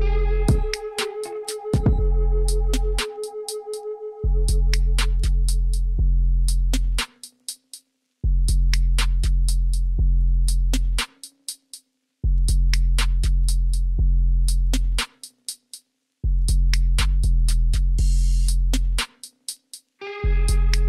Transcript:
(no speech)